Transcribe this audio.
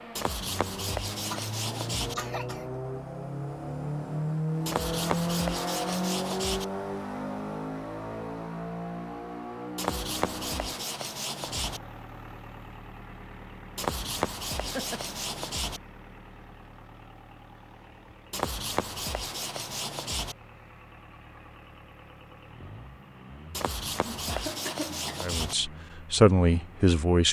Suddenly, his voice